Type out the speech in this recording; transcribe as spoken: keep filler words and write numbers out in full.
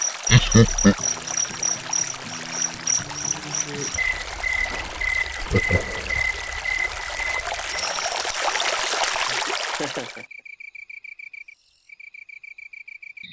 What's that?